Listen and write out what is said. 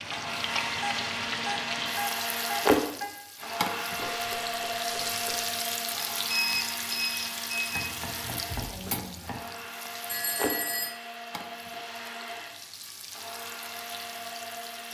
(no speech)